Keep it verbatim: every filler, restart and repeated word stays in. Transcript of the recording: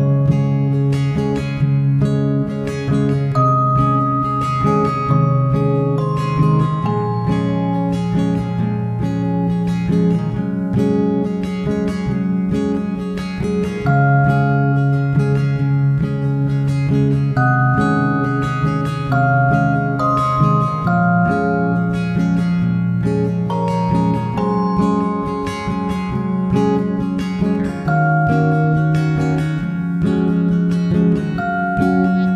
(no speech)